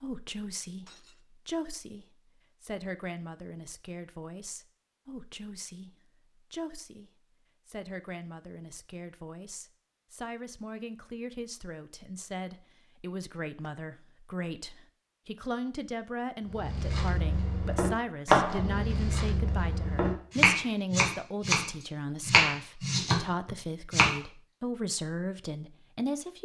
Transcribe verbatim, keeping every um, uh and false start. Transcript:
"Oh, Josie, Josie," said her grandmother in a scared voice. "Oh, Josie, Josie," said her grandmother in a scared voice. Cyrus Morgan cleared his throat and said, "It was great, Mother, great." He clung to Deborah and wept at parting, but Cyrus did not even say goodbye to her. Miss Channing was the oldest teacher on the staff and taught the fifth grade, so reserved and, and as if